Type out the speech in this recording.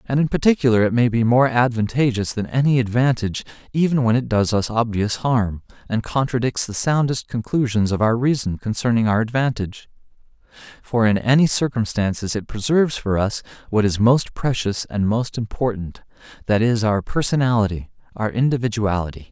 And in particular, it may be more advantageous than any advantage, even when it does us obvious harm, and contradicts the soundest conclusions of our reason concerning our advantage. For in any circumstances it preserves for us what is most precious and most important, that is, our personality, our individuality.